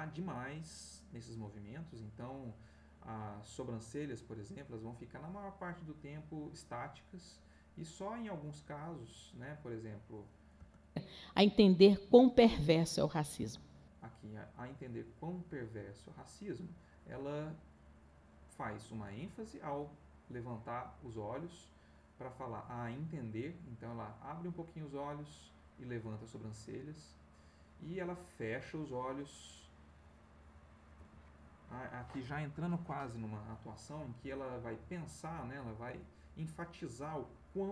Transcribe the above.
demais nesses movimentos, então as sobrancelhas, por exemplo, elas vão ficar na maior parte do tempo estáticas e só em alguns casos, né, por exemplo... A entender quão perverso é o racismo. Aqui, a entender quão perverso é o racismo, ela faz uma ênfase ao levantar os olhos para falar a entender, então ela abre um pouquinho os olhos e levanta as sobrancelhas, e ela fecha os olhos, aqui já entrando quase numa atuação em que ela vai pensar, né, ela vai enfatizar o quão